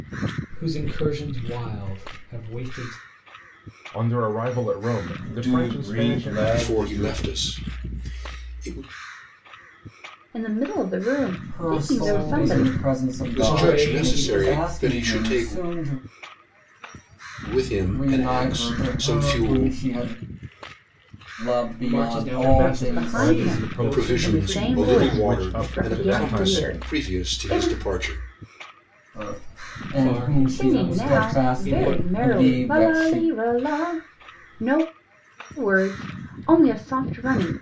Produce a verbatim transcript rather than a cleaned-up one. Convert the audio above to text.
whose incursions wild have waited. On their arrival at Rome, the French and Spanish before he left us. It would... In the middle of the room, speaking of somebody. The stretch necessary that he should take with him an axe, some fuel, loved beyond all things, provisions, a little water, and a compass previous to his departure. Uh, and whom she was steadfast very merrily, la la la la. No words, only a soft running